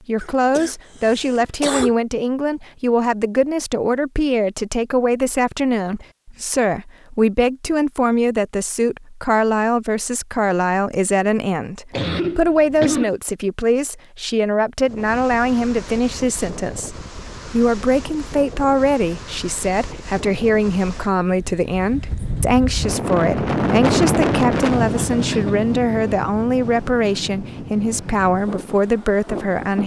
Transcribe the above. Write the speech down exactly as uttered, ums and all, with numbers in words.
Your clothes, those you left here when you went to England, you will have the goodness to order Pierre to take away this afternoon. Sir, we beg to inform you that the suit Carlyle versus Carlyle is at an end. Put away those notes, if you please, she interrupted, not allowing him to finish his sentence. You are breaking faith already, she said, after hearing him calmly to the end. Anxious for it, anxious that Captain Levison should render her the only reparation in his power before the birth of her unhappy